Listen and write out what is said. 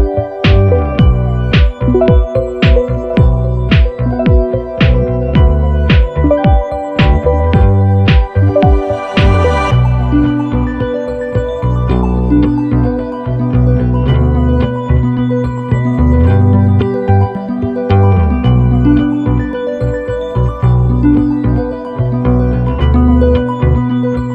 (no speech)